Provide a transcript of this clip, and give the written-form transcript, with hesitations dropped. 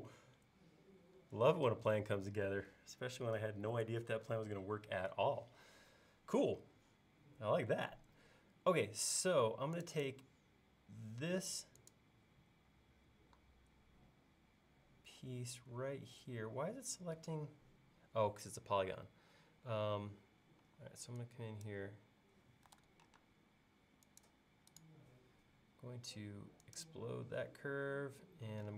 Love it when a plan comes together, especially when I had no idea if that plan was going to work at all. Cool. I like that. Okay, so I'm going to take this piece right here. Why is it selecting? Oh, because it's a polygon. All right, so I'm going to come in here. Going to explode that curve, and I'm